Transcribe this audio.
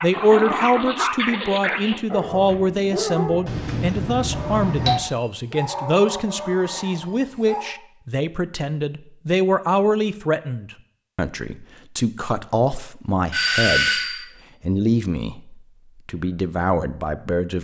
They ordered halberts to be brought into the hall where they assembled, and thus armed themselves against those conspiracies with which, they pretended, they were hourly threatened. To cut off my head and leave me to be devoured by birds of